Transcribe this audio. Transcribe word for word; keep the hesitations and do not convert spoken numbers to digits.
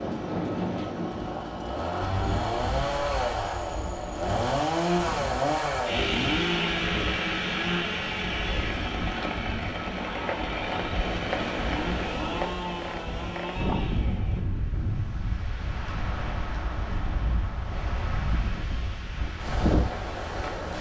(no speech)